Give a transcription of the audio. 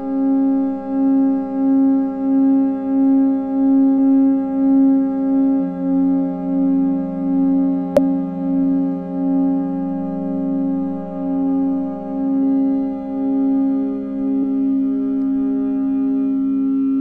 (no speech)